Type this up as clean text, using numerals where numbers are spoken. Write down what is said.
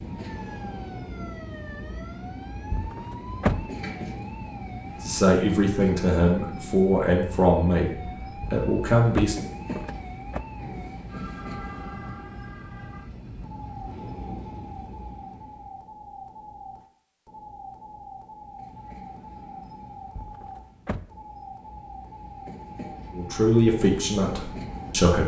Say everything to him for and from me. It will come best. Truly affectionate, Joe.